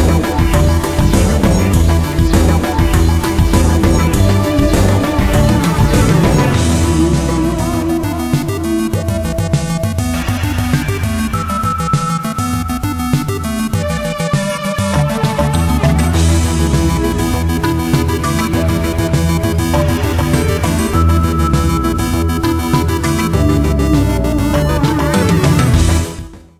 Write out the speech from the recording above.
(no speech)